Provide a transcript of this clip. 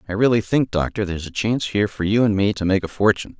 I really think, Doctor, there's a chance here for you and me to make a fortune.